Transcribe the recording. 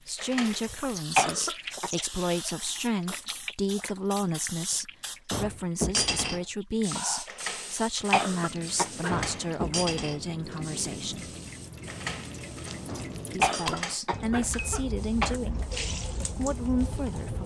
strange occurrences, exploits of strength, deeds of lawlessness, references to spiritual beings. Such like matters the master avoided in conversation. These fellows, and they succeeded in doing. What room further for